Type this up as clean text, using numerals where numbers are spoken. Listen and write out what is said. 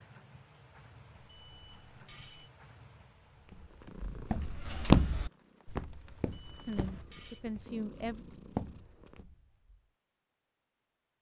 and then to consume